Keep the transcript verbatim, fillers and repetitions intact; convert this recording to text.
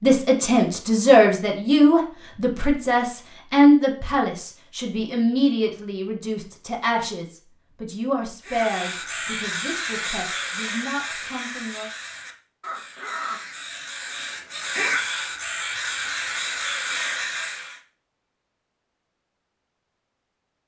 This attempt deserves that you, the princess, and the palace should be immediately reduced to ashes. But you are spared because this request does not come from your...